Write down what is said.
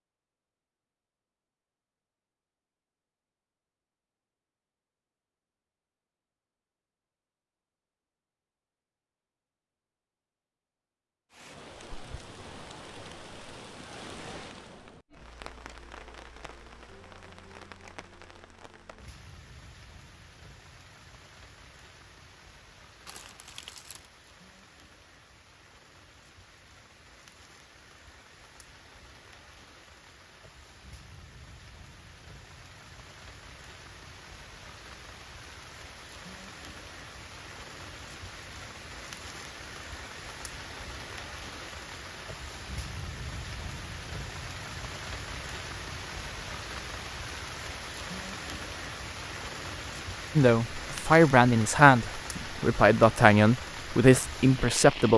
No, a firebrand in his hand, replied D'Artagnan, with his imperceptible